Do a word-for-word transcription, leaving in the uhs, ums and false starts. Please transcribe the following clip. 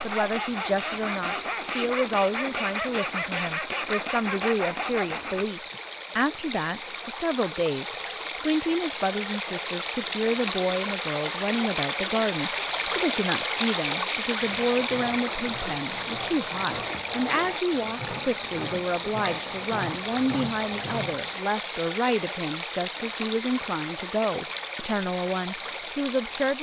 but whether he jested or not, Theo was always inclined to listen to him with some degree of serious belief. After that, for several days, Squinty and his brothers and sisters could hear the boy and the girls running about the garden, but they could not see them because the boards around the pig pen were too high, and as he walked quickly they were obliged to run one behind the other, left or right of him, just as he was inclined to go. Eternal One, he was absurdly